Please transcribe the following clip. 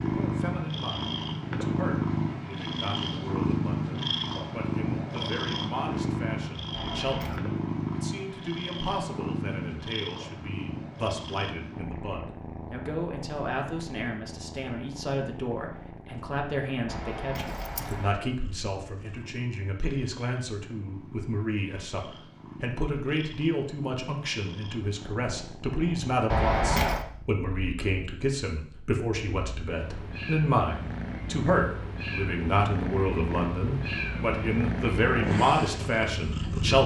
Feminine mind, its part in a dotted world of London, but in the very modest fashion in Cheltenham, it seemed to be impossible that an entail should be thus blighted in the bud. Now go and tell Athos and Aramis to stand on each side of the door and clap their hands if they catch him. He could not keep himself from interchanging a piteous glance or two with Marie at supper, and put a great deal too much unction into his caress to please Madame Watts when Marie came to kiss him before she went to bed. In mind, to her, living not in the world of London, but in the very modest fashion Chelsea